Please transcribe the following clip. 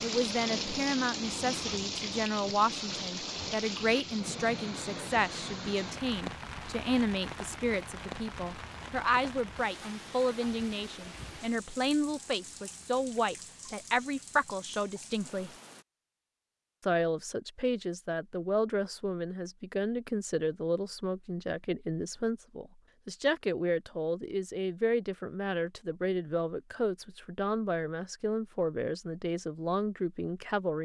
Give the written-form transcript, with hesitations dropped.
It was then of paramount necessity to General Washington that a great and striking success should be obtained to animate the spirits of the people. Her eyes were bright and full of indignation, and her plain little face was so white that every freckle showed distinctly. Style of such pages that the well-dressed woman has begun to consider the little smoking jacket indispensable. This jacket, we are told, is a very different matter to the braided velvet coats which were donned by our masculine forebears in the days of long drooping cavalry